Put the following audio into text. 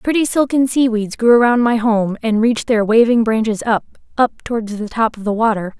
Pretty silken seaweeds grew around my home and reached their waving branches up towards the top of the water.